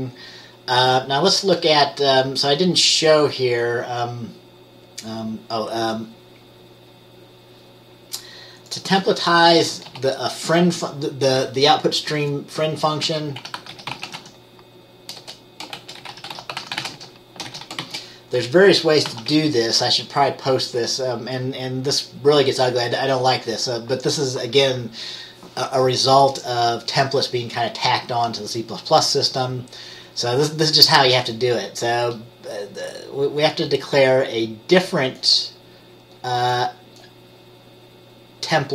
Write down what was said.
Now let's look at, so I didn't show here, to templatize the output stream friend function, there's various ways to do this. I should probably post this, and this really gets ugly. I don't like this, but this is, again, a result of templates being kind of tacked on to the C++ system. So this is just how you have to do it. So we have to declare a different template